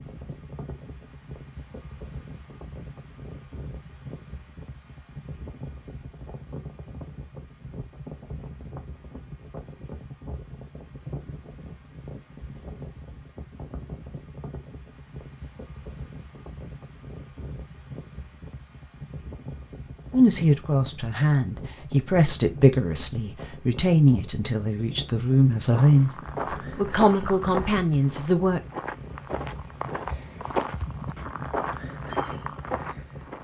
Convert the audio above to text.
As soon as he had grasped her hand, he pressed it vigorously, retaining it until they reached the Rue Mazarine. Were comical companions of the work.